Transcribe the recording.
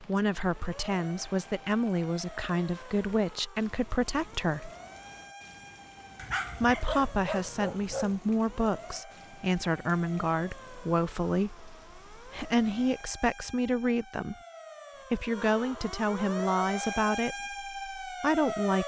One of her pretends was that Emily was a kind of good witch and could protect her. "My papa has sent me some more books," answered Ermengarde, woefully, "and he expects me to read them. If you're going to tell him lies about it, I don't like